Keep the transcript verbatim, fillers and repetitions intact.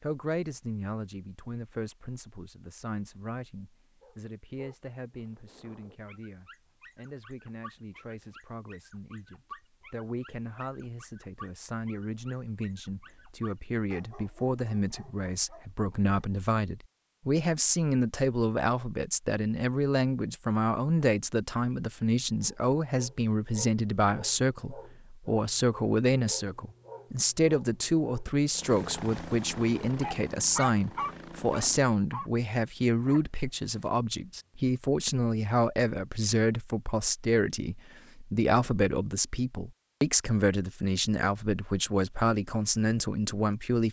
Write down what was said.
How great is the analogy between the first principles of the science of writing, as it appears to have been pursued in Chaldea, and as we can actually trace its progress in Egypt, that we can hardly hesitate to assign the original invention to a period before the Hamitic race had broken up and divided. We have seen in the table of alphabets that in every language from our own day to the time of the Phoenicians, O has been represented by a circle, or a circle within a circle, instead of the two or three strokes with which we indicate a sign for a sound. We have here rude pictures of objects. He fortunately, however, preserved for posterity the alphabet of this people. Greeks converted the Phoenician alphabet, which was partly consonantal, into one purely